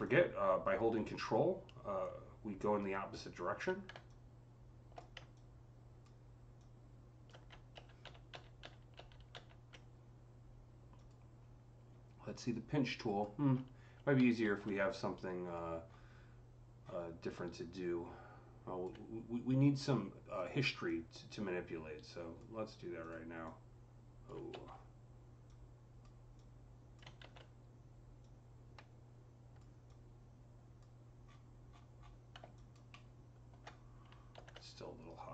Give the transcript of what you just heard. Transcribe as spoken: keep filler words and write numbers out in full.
Forget, uh, by holding control, uh, we go in the opposite direction. Let's see the pinch tool. Hmm. Might be easier if we have something uh, uh, different to do. Uh, we, we need some uh, history to, to manipulate, so let's do that right now. Oh. Still a little hot.